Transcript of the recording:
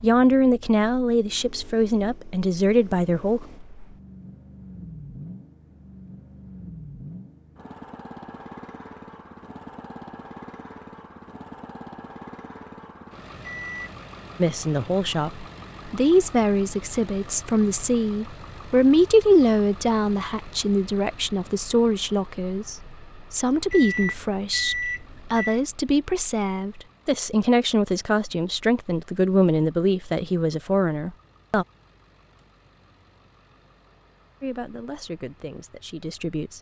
Yonder in the canal lay the ships frozen up and deserted by their whole... in the whole shop. These various exhibits from the sea were immediately lowered down the hatch in the direction of the storage lockers, some to be eaten fresh, others to be preserved. This, in connection with his costume, strengthened the good woman in the belief that he was a foreigner. About the lesser good things that she distributes.